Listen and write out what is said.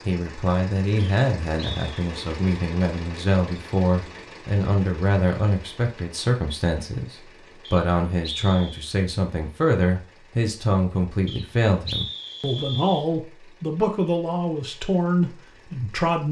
He replied that he had had the happiness of meeting Mademoiselle before, and under rather unexpected circumstances, but on his trying to say something further, his tongue completely failed him. In all, the book of the law was torn and trodden